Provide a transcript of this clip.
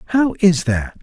How is that?